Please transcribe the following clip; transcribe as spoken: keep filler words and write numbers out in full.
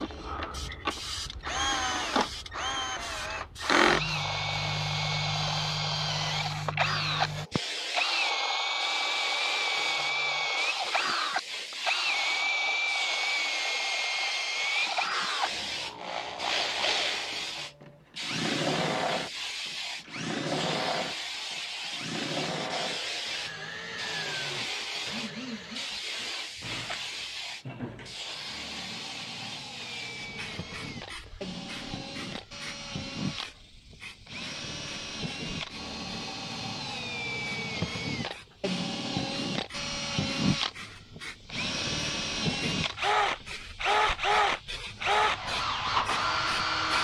(no speech)